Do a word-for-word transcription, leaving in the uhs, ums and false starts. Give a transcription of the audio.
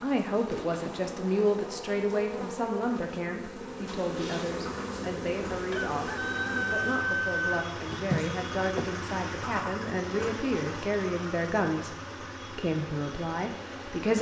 "I hope it wasn't just a mule that strayed away from some lumber camp," he told the others, as they hurried off, but not before Bluff and Jerry had darted inside the cabin and reappeared carrying their guns. Came the reply: "Because